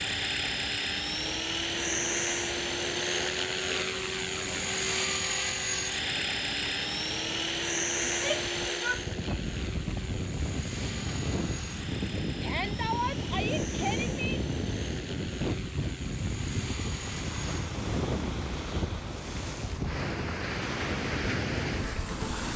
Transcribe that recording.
$10? Are you kidding me?